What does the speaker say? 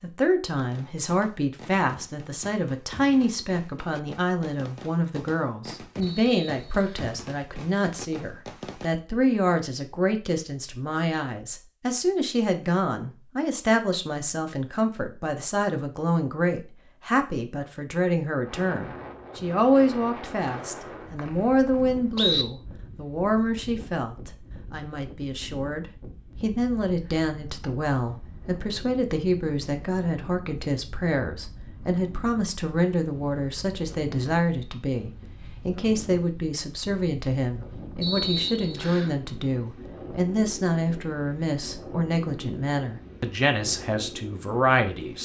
The third time his heart beat fast at the sight of a tiny speck upon the eyelid of one of the girls. In vain I protest that I could not see her, that 3 yards is a great distance to my eyes. As soon as she had gone, I established myself in comfort by the side of a glowing grate, happy but for dreading her return. She always walked fast, and the more the wind blew, the warmer she felt, I might be assured. He then let it down into the well, and persuaded the Hebrews that God had hearkened to his prayers, and had promised to render the water such as they desired it to be, in case they would be subservient to him in what he should enjoin them to do, and this not after a remiss or negligent manner. The genus has 2 varieties.